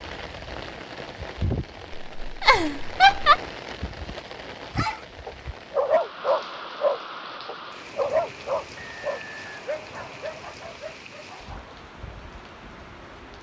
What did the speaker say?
(no speech)